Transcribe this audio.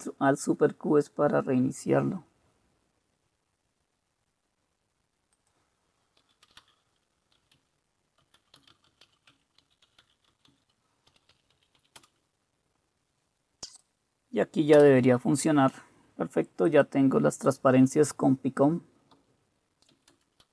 al Super Q es para reiniciarlo. Y aquí ya debería funcionar. Perfecto, ya tengo las transparencias con Picom.